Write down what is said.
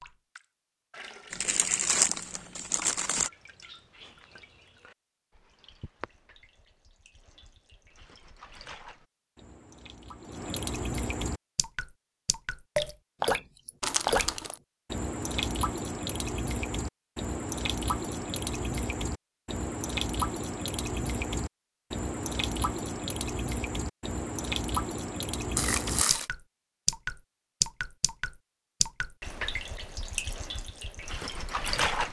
(no speech)